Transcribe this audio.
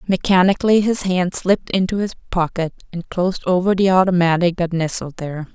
Mechanically, his hand slipped into his pocket and closed over the automatic that nestled there.